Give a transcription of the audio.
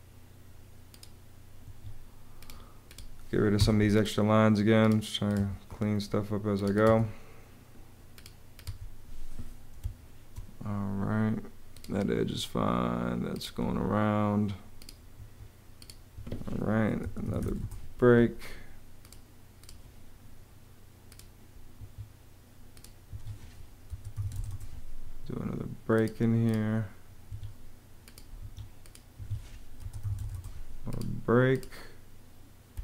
Get rid of some of these extra lines again. Just trying to clean stuff up as I go. Alright, that edge is fine. That's going around. Alright, another break. Do another break in here. Another break.